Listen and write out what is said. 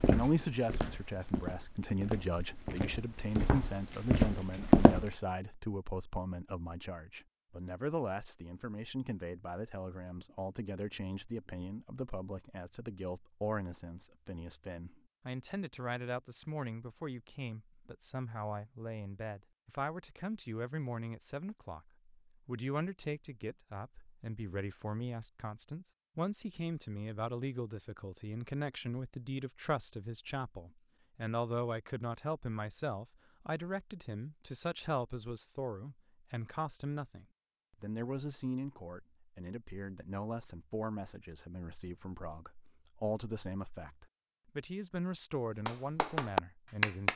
I can only suggest, Mr. Chaffanbrass, continued the judge, that you should obtain the consent of the gentleman on the other side to a postponement of my charge. But nevertheless, the information conveyed by the telegrams altogether changed the opinion of the public as to the guilt or innocence of Phineas Finn. I intended to write it out this morning before you came, but somehow I lay in bed. If I were to come to you every morning at 7 o'clock, would you undertake to get up and be ready for me? Asked Constance. Once he came to me about a legal difficulty in connection with the deed of trust of his chapel, and although I could not help him myself, I directed him to such help as was thorough, and cost him nothing. Then there was a scene in court, and it appeared that no less than 4 messages had been received from Prague, all to the same effect. But he has been restored in a wonderful manner, and is in